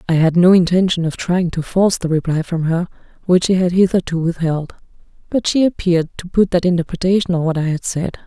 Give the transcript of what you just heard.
I had no intention of trying to force the reply from her, which she had hitherto withheld, but she appeared to put that interpretation on what I had said.